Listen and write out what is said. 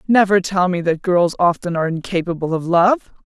Never tell me that girls often are incapable of love.